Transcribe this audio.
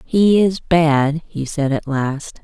"He is bad," he said at last.